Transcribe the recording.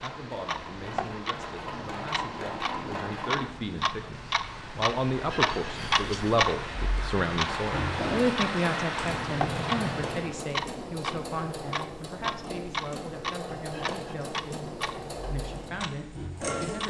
At the bottom, the masonry rested on a massive deck measuring 30 feet in thickness, while on the upper portion it was level with the surrounding soil. I really think we ought to have kept him, only for Teddy's sake. He was so fond of him, and perhaps Baby's love would have done for him what he failed to do. And if she found it, she'd never